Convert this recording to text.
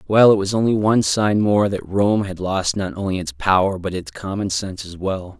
Well, it was only one sign more that Rome had lost not only its power but its common sense as well.